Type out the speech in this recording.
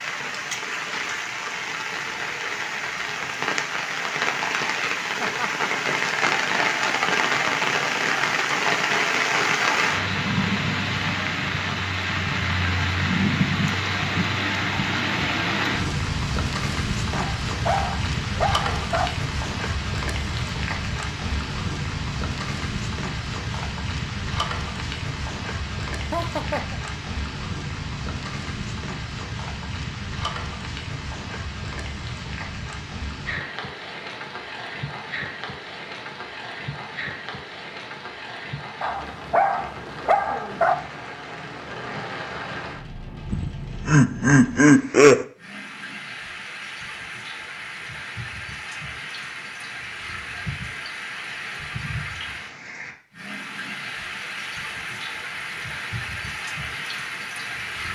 (no speech)